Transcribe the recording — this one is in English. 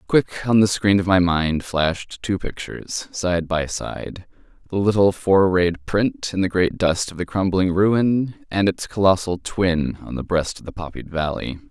Quick, on the screen of my mind flashed 2 pictures, side by side. The little 4-rayed print in the great dust of the crumbling ruin, and its colossal twin on the breast of the poppied valley.